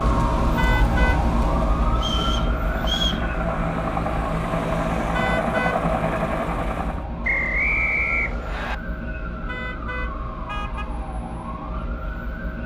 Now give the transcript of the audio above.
(no speech)